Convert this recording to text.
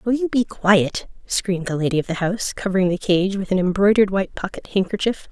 "Will you be quiet?" screamed the lady of the house, covering the cage with an embroidered white pocket handkerchief.